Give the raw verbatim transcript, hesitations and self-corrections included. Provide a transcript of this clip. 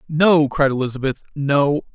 "No," cried Elizabeth. "No,